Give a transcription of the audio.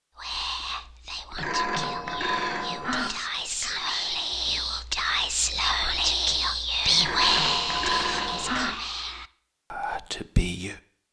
where they want to kill you. You will die slowly. You will die slowly. Kill you. Beware. Death is coming. To be you.